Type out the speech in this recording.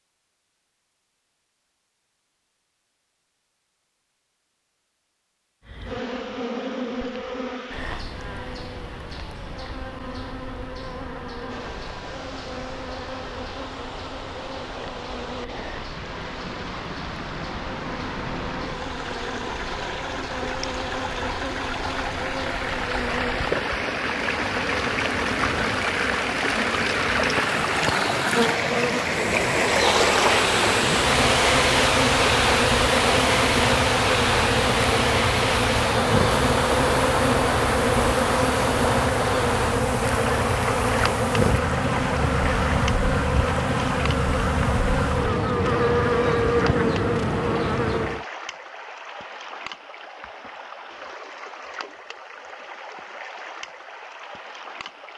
(no speech)